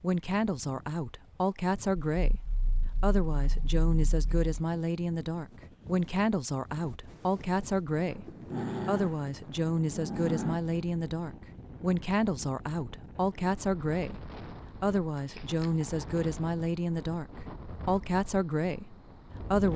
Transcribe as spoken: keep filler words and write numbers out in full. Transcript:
When candles are out, all cats are grey. Otherwise, Joan is as good as my lady in the dark. When candles are out, all cats are grey. Otherwise, Joan is as good as my lady in the dark. When candles are out, all cats are grey. Otherwise, Joan is as good as my lady in the dark. All cats are grey. Otherwise,